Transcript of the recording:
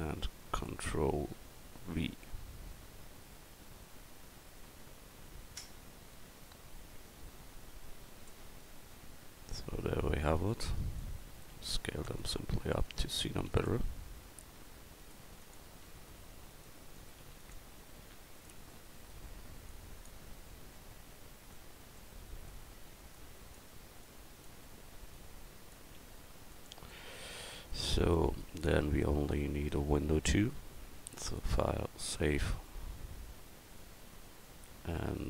and Control V. So there we have it. Scale them simply up to see them better. So then we only need a window 2. So File, Save, and